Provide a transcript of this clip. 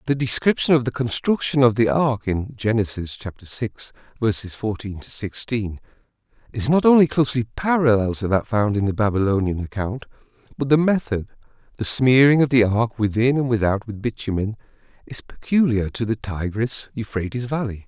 The description of the construction of the ark in Genesis chapter 6, verses 14 to 16, is not only closely parallel to that found in the Babylonian account, but the method, the smearing of the ark within and without with bitumen, is peculiar to the Tigris-Euphrates Valley.